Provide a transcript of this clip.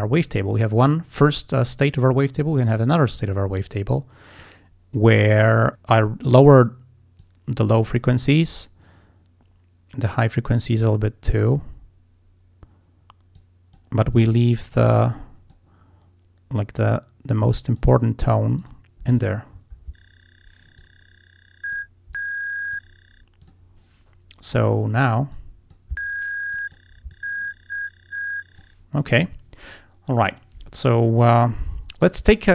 our wavetable. We have one first state of our wavetable, we can have another state of our wavetable where I lowered the low frequencies, the high frequencies a little bit too, but we leave the most important tone in there. So now, okay, all right. So let's take